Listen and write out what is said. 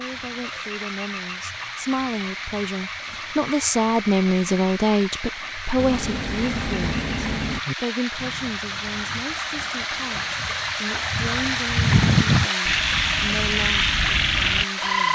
I went through their memories, smiling with pleasure, not the sad memories of old age, but poetic, youthful ones, those impressions of one's most distant past, in which dreams and realities blend, and their life with abiding dreams.